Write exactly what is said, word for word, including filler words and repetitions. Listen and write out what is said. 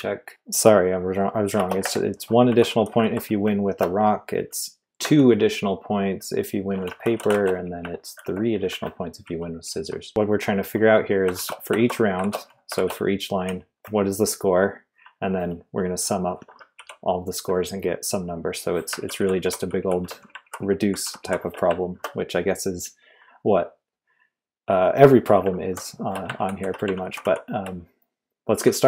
check. Sorry, I was wrong. I was wrong. It's it's one additional point if you win with a rock. It's two additional points if you win with paper, and then it's three additional points if you win with scissors. What we're trying to figure out here is for each round, so for each line, what is the score? And then we're going to sum up all the scores and get some number. So it's it's really just a big old reduce type of problem, which I guess is what uh, every problem is uh, on here pretty much. But um, let's get started.